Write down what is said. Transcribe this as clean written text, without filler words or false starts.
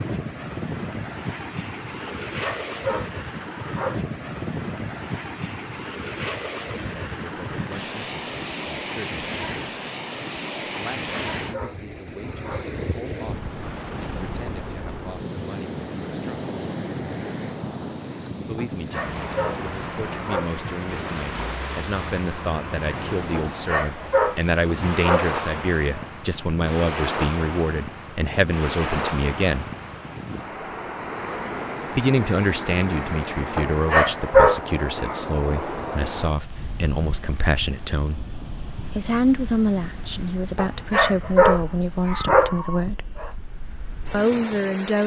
True. Last year, we received the wages of the whole office and pretended to have lost the money because of strike. Believe me, gentlemen, what has tortured me most during this night has not been the thought that I'd killed the old servant, and that I was in danger of Siberia just when my love was being rewarded and heaven was open to me again. Beginning to understand you, Dmitri Fyodorovitch, the prosecutor said slowly, in a soft and almost compassionate tone. His hand was on the latch, and he was about to push open the door when Yvonne stopped him with a word. Over and over